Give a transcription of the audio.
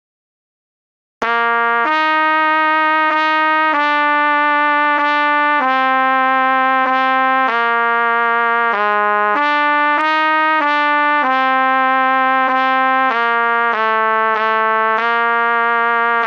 (no speech)